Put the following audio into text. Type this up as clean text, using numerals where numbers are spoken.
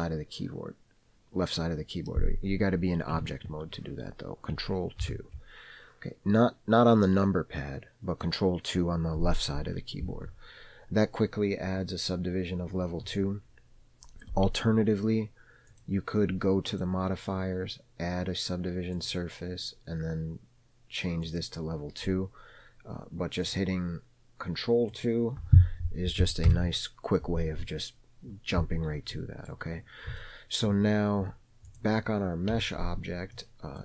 side of the keyboard, left side of the keyboard. You got to be in object mode to do that though. Control 2. Okay, not on the number pad, but Control 2 on the left side of the keyboard. That quickly adds a subdivision of level 2. Alternatively, you could go to the modifiers, add a subdivision surface, and then change this to level 2. But just hitting Control 2 is just a nice quick way of just jumping right to that. Okay, so now back on our mesh object,